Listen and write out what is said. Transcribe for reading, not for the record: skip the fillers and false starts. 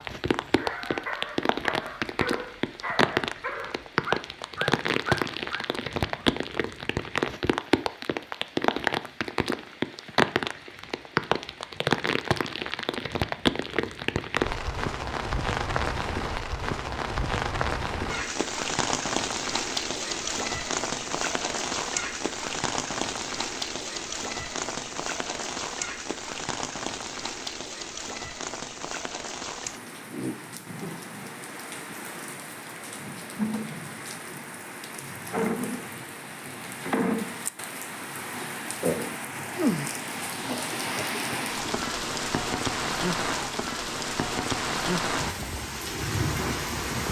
(no speech)